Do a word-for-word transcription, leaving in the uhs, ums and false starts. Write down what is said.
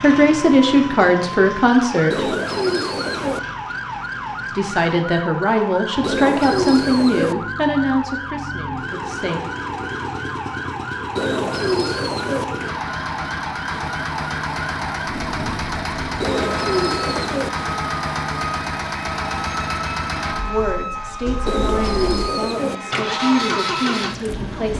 Her Grace had issued cards for a concert. Decided that her rival should strike out something new and announce a christening for the saint. Words, states of mind, and qualities, or changes of feeling taking place